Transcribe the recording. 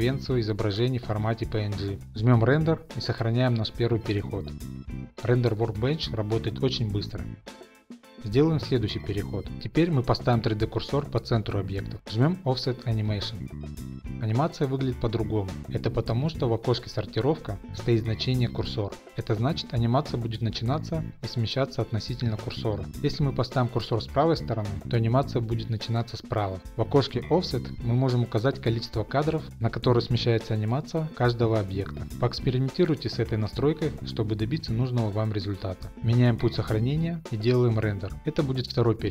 секвенцию изображений в формате PNG. Жмем Render и сохраняем наш первый переход. Render Workbench работает очень быстро. Сделаем следующий переход. Теперь мы поставим 3D курсор по центру объекта. Жмем Offset Animation. Анимация выглядит по-другому. Это потому, что в окошке сортировка стоит значение курсор. Это значит, анимация будет начинаться и смещаться относительно курсора. Если мы поставим курсор с правой стороны, то анимация будет начинаться справа. В окошке Offset мы можем указать количество кадров, на которые смещается анимация каждого объекта. Поэкспериментируйте с этой настройкой, чтобы добиться нужного вам результата. Меняем путь сохранения и делаем рендер. Это будет второй переход.